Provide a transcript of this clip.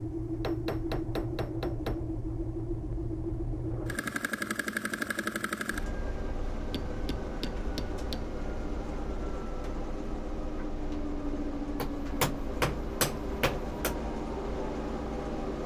(no speech)